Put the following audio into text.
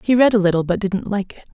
He read a little but didn't like it.